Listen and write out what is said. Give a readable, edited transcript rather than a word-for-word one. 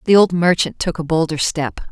The old merchant took a bolder step.